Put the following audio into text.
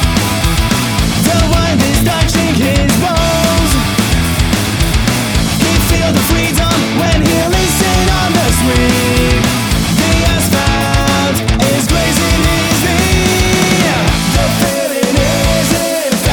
(no speech)